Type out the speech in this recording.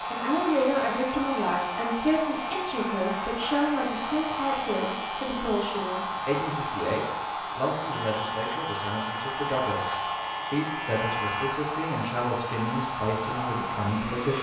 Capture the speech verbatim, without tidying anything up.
An hour later I drifted to my life, and scarce an inch of her but shone like a small cloud hill for the Pearl Shore. eighteen fifty-eight, last in the legislature was Senatorship for Douglas. Pete Bevis was visiting, and Charles Giddings placed him with a trained politician.